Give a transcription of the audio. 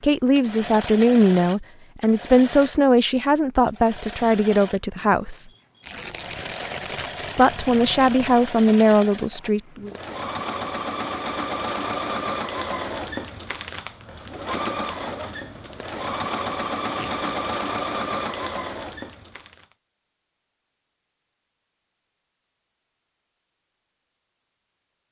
Kate leaves this afternoon, you know, and it's been so snowy she hasn't thought best to try to get over to the house. But when the shabby house on the narrow little street was...